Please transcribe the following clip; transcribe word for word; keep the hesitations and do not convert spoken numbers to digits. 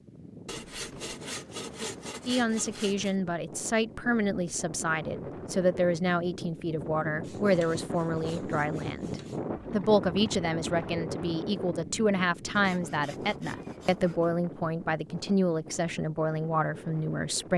on this occasion, but its site permanently subsided, so that there is now eighteen feet of water where there was formerly dry land. The bulk of each of them is reckoned to be equal to two and a half times that of Etna, at the boiling point by the continual accession of boiling water from numerous springs.